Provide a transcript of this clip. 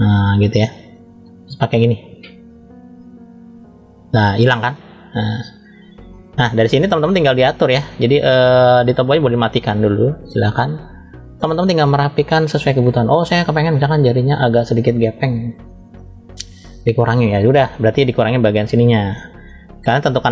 Nah gitu ya, terus pakai gini, nah hilang kan. Nah dari sini teman-teman tinggal diatur ya, jadi di tombol boleh dimatikan dulu, silahkan. Teman-teman tinggal merapikan sesuai kebutuhan. Oh saya kepengen misalkan jarinya agak sedikit gepeng, dikurangi ya, udah berarti dikurangi bagian sininya. Kalian tentukan